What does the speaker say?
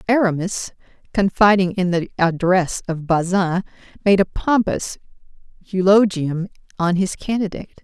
Aramis, confiding in the address of Bazin, made a pompous eulogium on his candidate.